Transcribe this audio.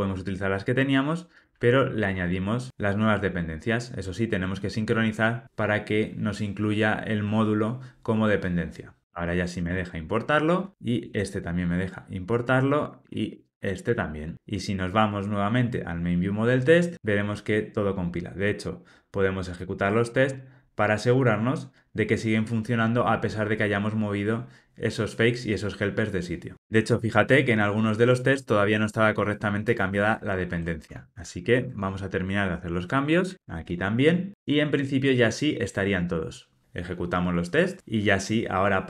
Podemos utilizar las que teníamos, pero le añadimos las nuevas dependencias. Eso sí, tenemos que sincronizar para que nos incluya el módulo como dependencia. Ahora ya sí me deja importarlo y este también me deja importarlo y este también. Y si nos vamos nuevamente al Main View Model Test, veremos que todo compila. De hecho, podemos ejecutar los tests para asegurarnos de que siguen funcionando a pesar de que hayamos movido esos fakes y esos helpers de sitio. De hecho, fíjate que en algunos de los tests todavía no estaba correctamente cambiada la dependencia. Así que vamos a terminar de hacer los cambios, aquí también, y en principio ya sí estarían todos. Ejecutamos los tests y ya sí, ahora